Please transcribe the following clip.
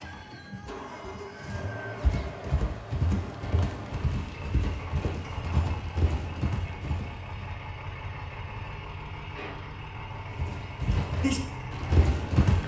This